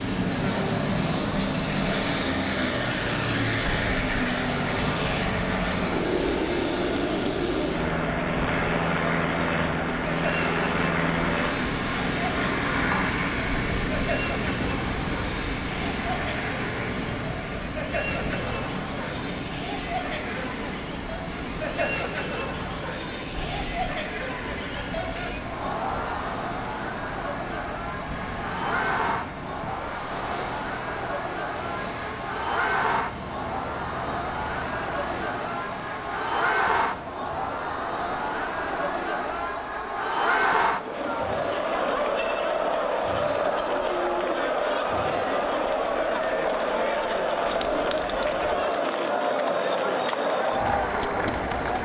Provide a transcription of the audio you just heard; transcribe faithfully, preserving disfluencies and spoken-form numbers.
(no speech)